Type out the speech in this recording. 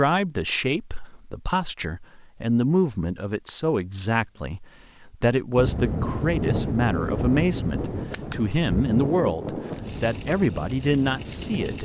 described the shape, the posture, and the movement of it so exactly that it was the greatest matter of amazement to him in the world that everybody did not see it